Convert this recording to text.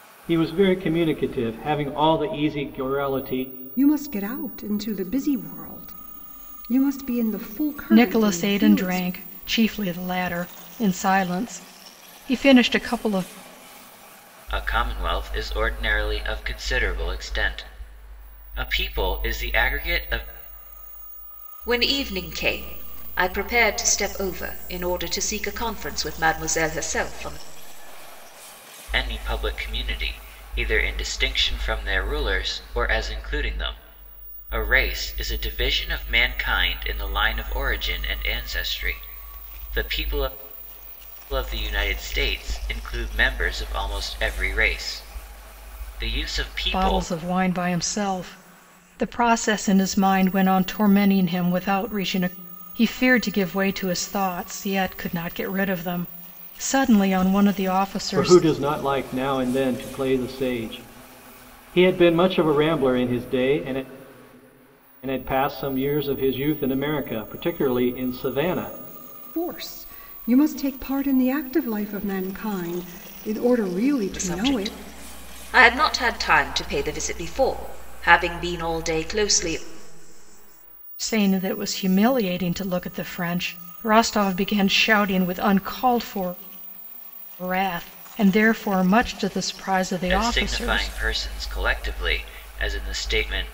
He was very communicative, having all the easy garrulity. You must get out into the busy world. You must be in the full current. Nicholas ate and drank, chiefly the latter, in silence. He finished a couple of... A commonwealth is ordinarily of considerable extent. A people is the aggregate of... When evening came, I prepared to step over in order to seek a conference with Mademoiselle herself on any public community, either in distinction from their rulers or as including them. A race is a division of mankind in the line of origin and ancestry. The people of the United States include members of almost every race. The use of people... Bottles of wine by himself. The process in his mind went on tormenting him without reaching a... He feared to give way to his thoughts, yet could not get rid of them. Suddenly, on one of the officers... For who does not like now and then to play the sage? He had been much of a rambler in his day, and had passed some years of his youth in America, particularly in Savannah. Force. You must take part in the active life of mankind in order really to know it. I had not had time to pay the visit before, having been all day closely... Saying that it was humiliating to look at the French, Rostov began shouting with uncalled-for wrath, and therefore much to the surprise of the officers. As signifying persons collectively, as in the statement